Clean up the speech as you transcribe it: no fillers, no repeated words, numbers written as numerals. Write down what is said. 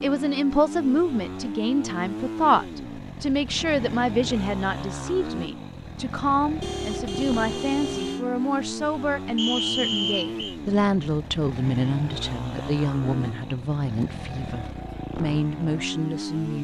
It was an impulsive movement to gain time for thought, to make sure that my vision had not deceived me, to calm and subdue my fancy for a more sober and more certain gait. The landlord told them in an undertone that the young woman had a violent fever, remained motionless and mute.